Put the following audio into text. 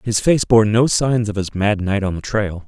His face bore no signs of his mad night on the trail.